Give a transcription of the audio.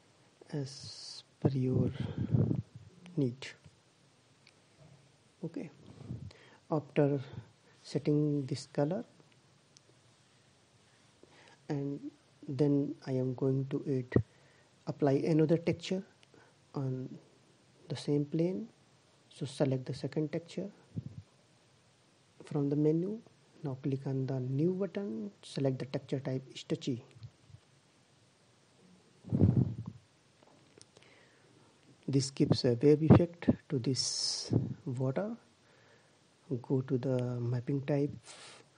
as per your need. Okay, after setting this color, and then I am going to apply another texture on the same plane. So select the second texture from the menu. Now click on the new button, select the texture type Stretchy. This gives a wave effect to this water. Go to the mapping type